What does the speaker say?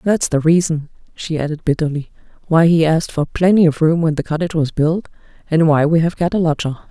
That's the reason, she added bitterly, why he asked for plenty of room when the cottage was built, and why we have got a lodger.